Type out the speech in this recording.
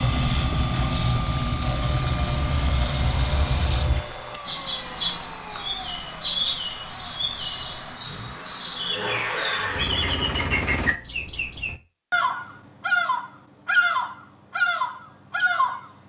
(no speech)